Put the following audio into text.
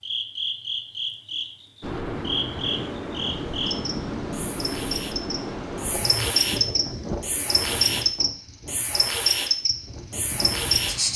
(no speech)